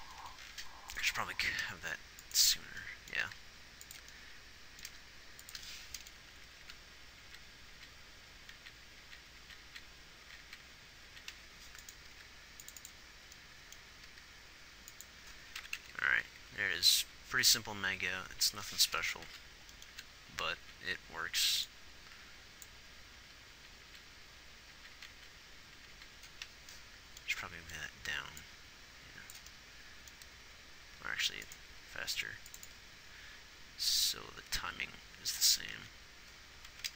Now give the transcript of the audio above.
I should probably have that sooner, yeah. Alright, there it is. Pretty simple mega. It's nothing special, but it works. Should probably move that down. Yeah. Or actually, faster. So the timing is the same.